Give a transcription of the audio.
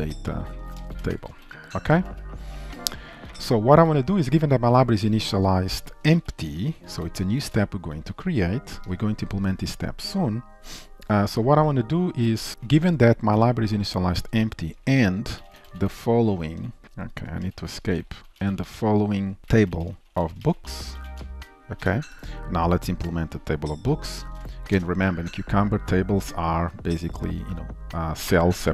data table. Okay. So what I want to do is, given that my library is initialized empty, so it's a new step we're going to create. We're going to implement this step soon. So what I want to do is, given that my library is initialized empty and the following, okay, I need to escape, and the following table of books. Okay, now let's implement the table of books. Again, remember in Cucumber, tables are basically, cells